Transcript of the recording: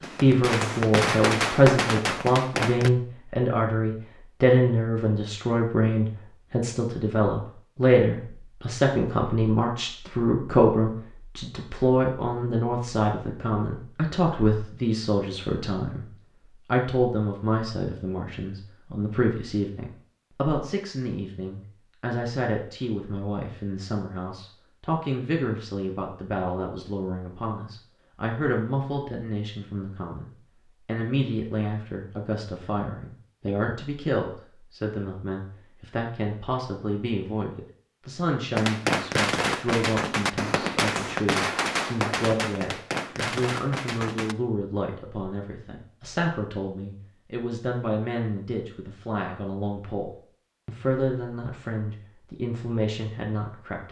fever and floor that was present with clogged vein and artery, deadened nerve, and destroyed brain had still to develop. Later, a second company marched through Cobram to deploy on the north side of the common. I talked with these soldiers for a time. I told them of my sight of the Martians on the previous evening. About 6 in the evening, as I sat at tea with my wife in the summer house, talking vigorously about the battle that was lowering upon us, I heard a muffled detonation from the common, and immediately after, a gust of firing. "They are to be killed," said the milkman, "if that can possibly be avoided." The sun shining through the smoke drove up from the tops of the trees, seemed blood red, and threw an unfamiliar lurid light upon everything. A sapper told me it was done by a man in a ditch with a flag on a long pole. And further than that fringe, the inflammation had not crept